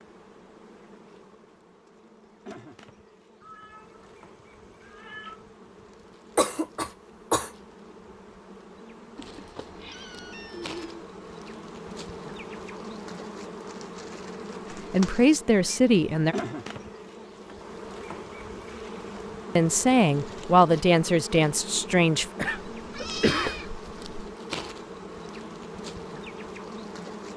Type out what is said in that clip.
And praised their city and their and sang while the dancers danced strange